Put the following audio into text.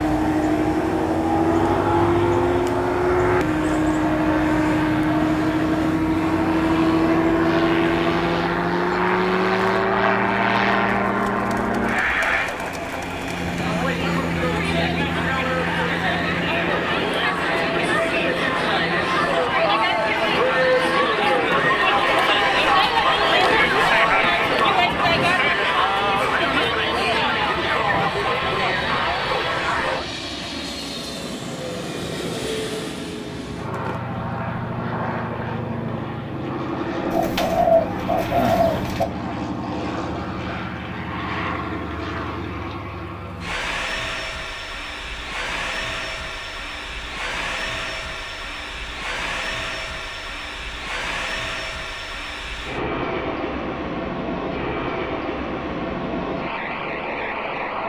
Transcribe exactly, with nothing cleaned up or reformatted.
(no speech)